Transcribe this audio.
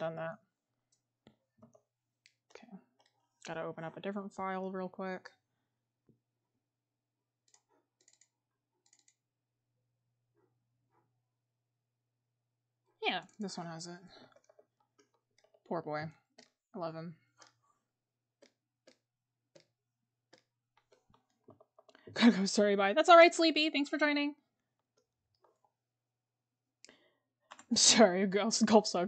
done that. Okay, gotta open up a different file real quick. Yeah, this one has it. Poor boy. I love him. Gotta go, sorry, bye. That's alright, Sleepy. Thanks for joining. I'm sorry, Golf sucks.